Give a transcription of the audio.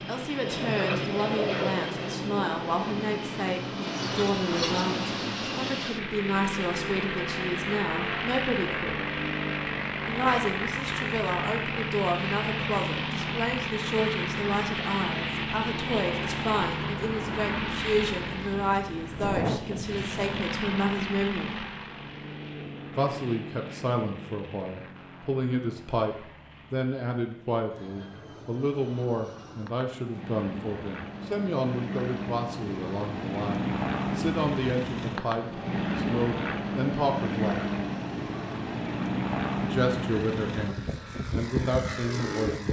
Elsie returned the loving glance and smile, while her namesake daughter remarked, "Mother couldn't be nicer or sweeter than she is now. Nobody could." And rising, Mrs. Travilla opened the door of another closet, displaying to the children's delighted eyes other toys as fine and in as great profusion and variety as those she considered sacred to her mother's memory. Vasily kept silent for a while, pulling at his pipe, then added quietly, "A little more and I should have done for him." Semyon would go with Vasily along the line, sit on the edge of the pipe, smoke, then talk of life, gesture with her hands, and without saying a word.